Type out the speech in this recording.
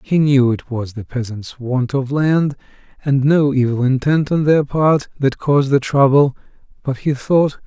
He knew it was the peasants' want of land, and no evil intent on their part, that caused the trouble, but he thought